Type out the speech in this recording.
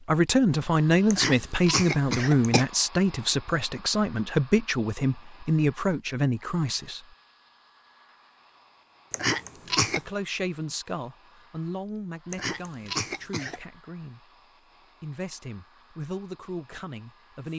I returned to find Nayland Smith pacing about the room in that state of suppressed excitement habitual with him in the approach of any crisis. A close-shaven skull and long, magnetic eyes of true cat green. Invest him with all the cruel cunning of an